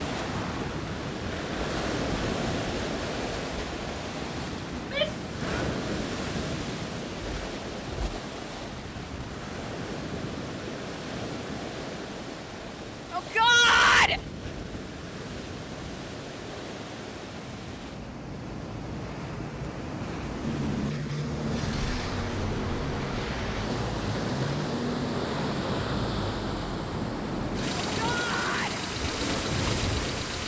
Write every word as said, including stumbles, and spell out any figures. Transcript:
Oh, God!